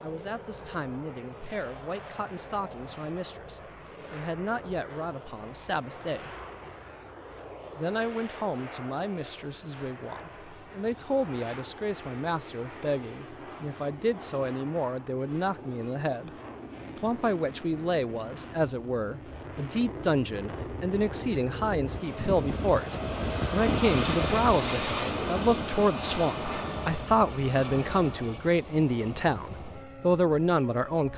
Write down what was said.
I was at this time knitting a pair of white cotton stockings for my mistress, and had not yet wrought upon a Sabbath day. Then I went home to my mistress's wigwam, and they told me I disgraced my master with begging, and if I did so any more, they would knock me in the head. The swamp by which we lay was, as it were, a deep dungeon, and an exceeding high and steep hill before it. When I came to the brow of the hill, I looked toward the swamp. I thought we had been come to a great Indian town, though there were none but our own